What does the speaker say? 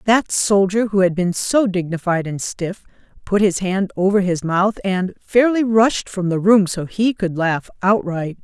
That soldier, who had been so dignified and stiff, put his hand over his mouth and fairly rushed from the room so he could laugh outright.